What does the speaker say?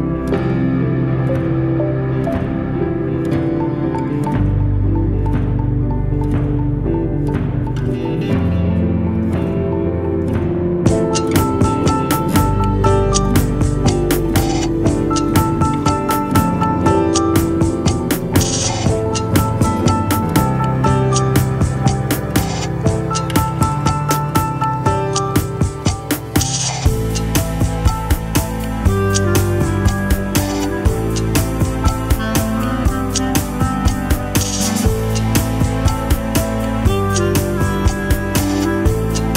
(no speech)